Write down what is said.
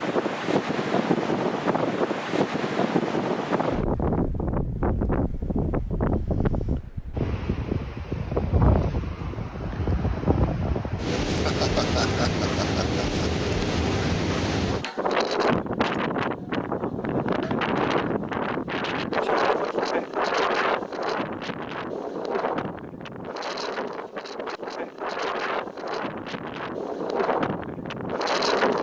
(no speech)